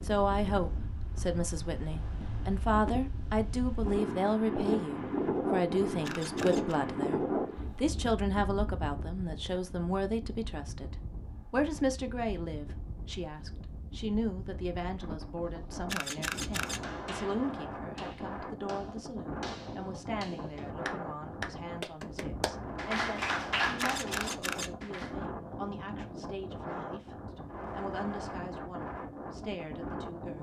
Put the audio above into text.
"So I hope," said Mrs. Whitney. "And, Father, I do believe they'll repay you, for I do think there's good blood there. These children have a look about them that shows them worthy to be trusted." "Where does Mr. Gray live?" she asked. She knew that the evangelist boarded somewhere near the tent. The saloon-keeper had come to the door of the saloon and was standing there looking on with his hands on his hips, and said he never knew it was a real thing on the actual stage of life, and with undisguised wonder stared at the two girls.